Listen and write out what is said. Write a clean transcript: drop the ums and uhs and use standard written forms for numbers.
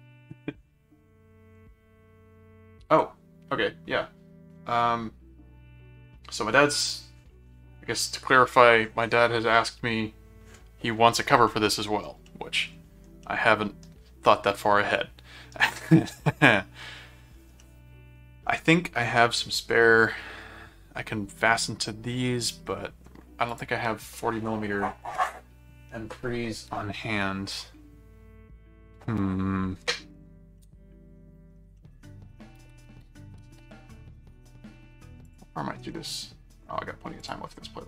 Oh, okay, yeah. So my dad's... I guess to clarify, my dad has asked me he wants a cover for this as well, which I haven't thought that far ahead. I think I have some spare I can fasten to these, but I don't think I have 40mm M3s on hand. Or I might do this. Oh, I got plenty of time left in this playthrough.